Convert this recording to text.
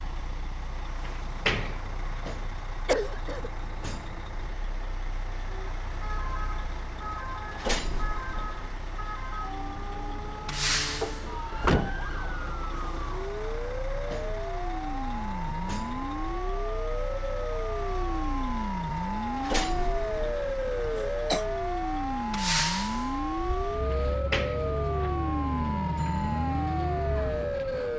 (no speech)